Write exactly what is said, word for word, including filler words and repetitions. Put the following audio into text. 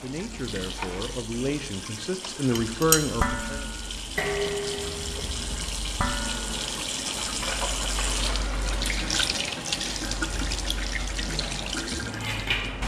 The nature, therefore, of relation consists in the referring or